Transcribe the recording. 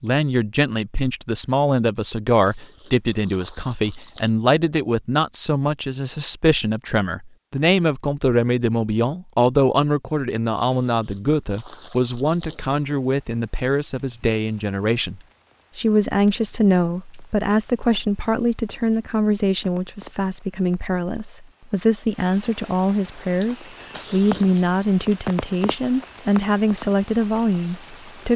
Lanyard gently pinched the small end of a cigar, dipped it into his coffee, and lighted it with not so much as a suspicion of tremor. The name of Comte Remy de Morbihan, although unrecorded in the Almanach de Gotha, was one to conjure with in the Paris of his day and generation. She was anxious to know, but asked the question partly to turn the conversation which was fast becoming perilous. Was this the answer to all his prayers? Lead me not into temptation? And having selected a volume, took